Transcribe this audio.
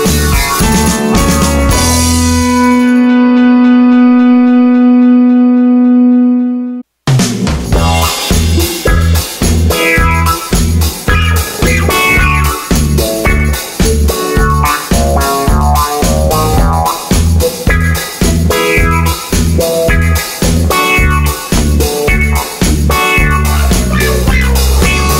(no speech)